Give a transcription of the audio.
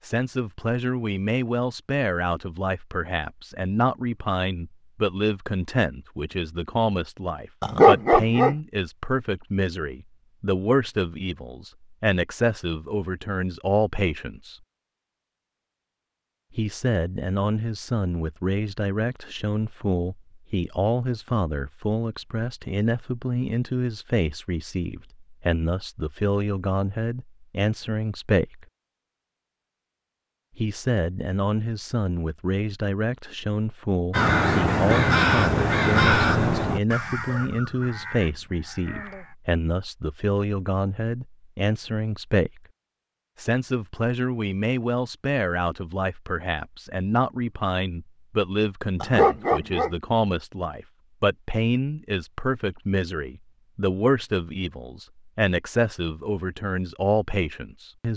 Sense of pleasure we may well spare out of life perhaps, and not repine, but live content, which is the calmest life. But pain is perfect misery, the worst of evils, and excessive overturns all patience." He said, and on his son with rays direct shone full, he all his Father full expressed ineffably into his face received, and thus the filial Godhead answering spake. He said, and on his Son with rays direct shone full, he all his Father full expressed ineffably into his face received, and thus the filial Godhead answering spake. Sense of pleasure we may well spare out of life perhaps, and not repine, but live content, which is the calmest life. But pain is perfect misery, the worst of evils, and excessive overturns all patience.